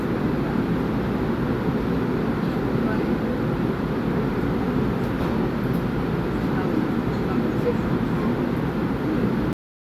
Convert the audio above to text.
(no speech)